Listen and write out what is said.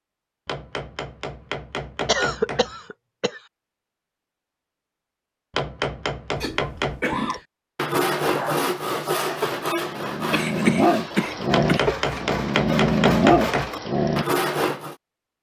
(no speech)